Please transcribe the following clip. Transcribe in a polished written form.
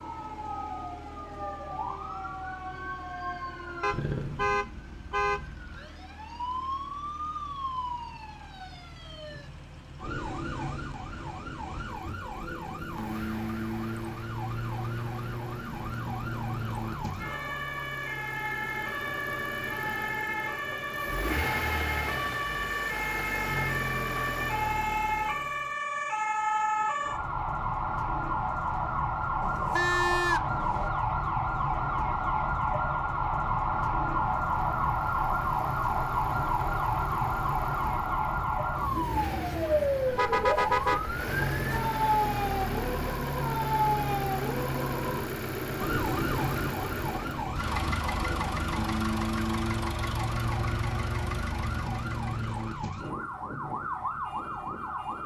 (no speech)